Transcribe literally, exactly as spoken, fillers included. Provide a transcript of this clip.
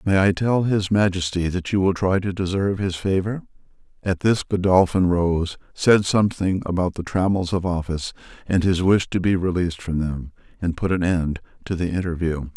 May I tell His Majesty that you will try to deserve his favor?" At this Godolphin rose, said something about the trammels of office and his wish to be released from them, and put an end to the interview.